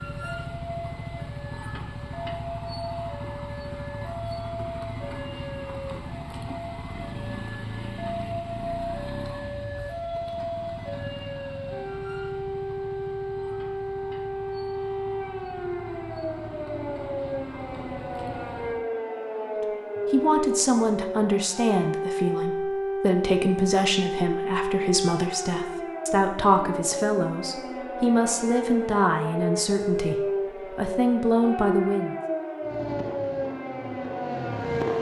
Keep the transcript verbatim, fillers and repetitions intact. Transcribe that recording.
He wanted someone to understand the feeling that had taken possession of him after his mother's death. Without talk of his fellows, he must live and die in uncertainty, a thing blown by the wind.